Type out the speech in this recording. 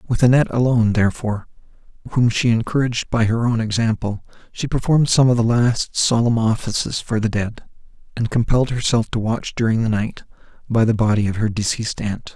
With Annette alone, therefore, whom she encouraged by her own example, she performed some of the last solemn offices for the dead, and compelled herself to watch during the night by the body of her deceased aunt.